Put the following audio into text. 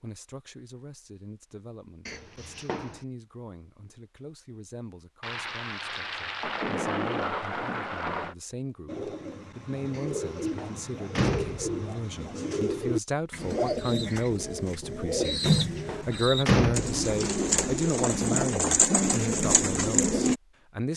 when a structure is arrested in its development but still continues growing until it closely resembles a corresponding structure in some lower and other member of the same group, it may in one sense be considered as a case of inversion, and it feels doubtful what kind of nose is most appreciated. A girl has been heard to say, "I do not want to marry him, and he's got no nose." And this